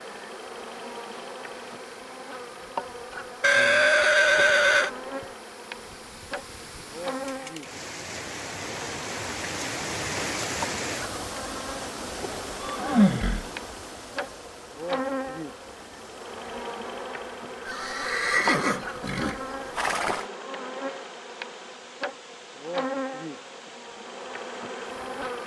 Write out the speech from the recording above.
(no speech)